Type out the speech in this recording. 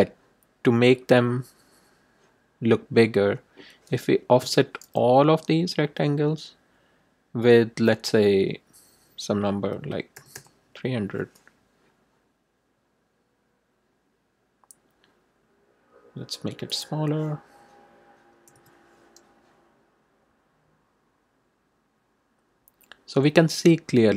to make them look bigger, if we offset all of these rectangles with, let's say, some number like 300, let's make it smaller. So we can see clearly